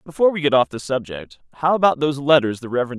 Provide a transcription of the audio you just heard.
Before we get off the subject, how about those letters the Rev.